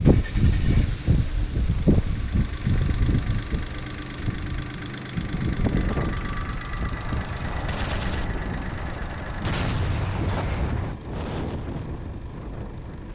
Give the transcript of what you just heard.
(no speech)